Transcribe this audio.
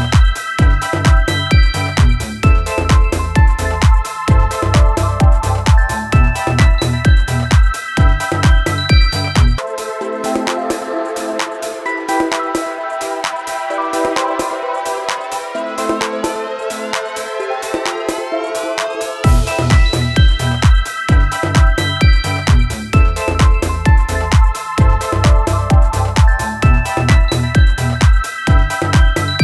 (no speech)